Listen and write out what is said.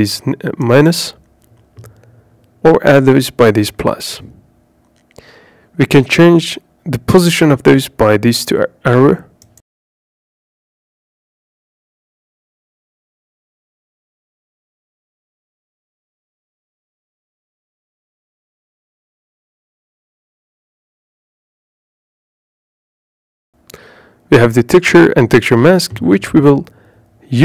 these minus or add those by these plus. We can change the position of those by these two arrows. We have the texture and texture mask, which we will